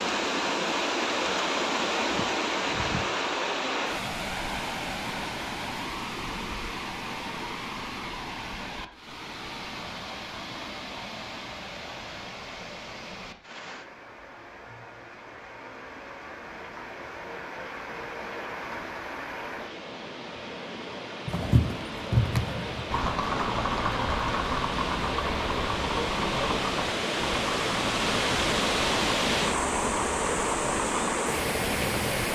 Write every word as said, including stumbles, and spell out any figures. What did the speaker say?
(no speech)